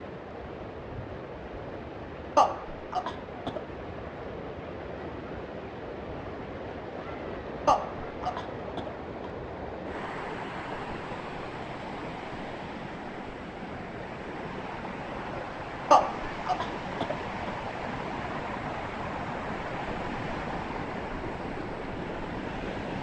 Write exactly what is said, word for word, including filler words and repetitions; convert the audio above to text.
(no speech)